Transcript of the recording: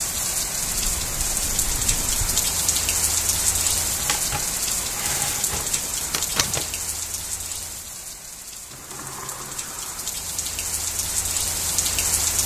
(no speech)